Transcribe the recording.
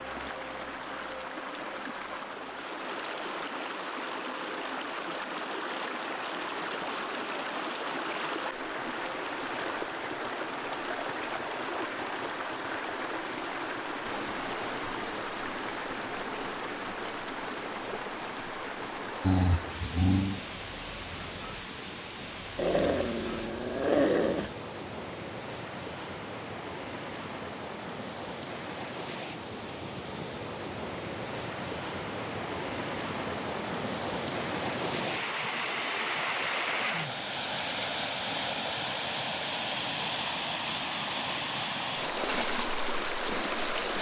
(no speech)